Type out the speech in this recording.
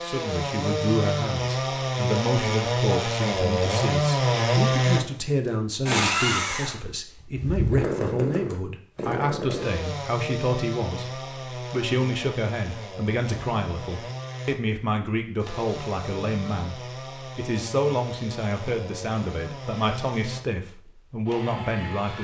Suddenly she withdrew her hands, and the motion of the corpse seemed to cease. "If it has to tear down so many feet of precipice, it may wreck the whole neighbourhood." I asked Ustein how she thought he was, but she only shook her head, and began to cry a little. "Forgive me if my Greek doth halt like a lame man. It is so long since I have heard the sound of it, that my tongue is stiff, and will not bend right